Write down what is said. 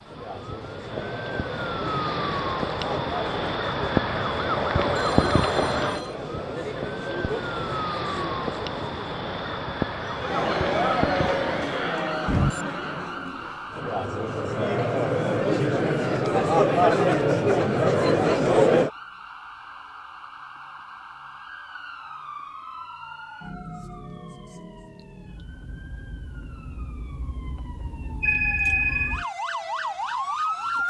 (no speech)